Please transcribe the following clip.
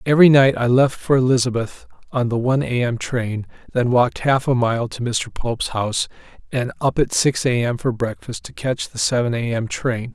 Every night I left for Elizabeth on the 1 a.m. train, then walked half a mile to Mr. Pope's house, and up at 6 a.m. for breakfast to catch the 7 a.m. train.